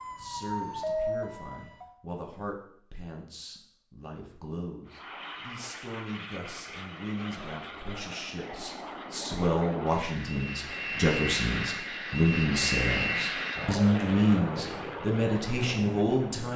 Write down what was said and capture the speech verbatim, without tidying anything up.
serves to purify, while the heart pants, life glows. These stormy gusts and winds waft precious ships, swell Washingtons, Jeffersons, Lincoln's sails. In dreams, the meditation of old time